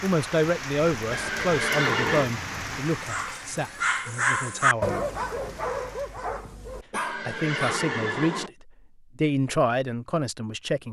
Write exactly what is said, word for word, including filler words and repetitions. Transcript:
Almost directly over us, close under the dome, the looker sat in his little tower. I think our signals reached it. Dean tried and Coniston was checking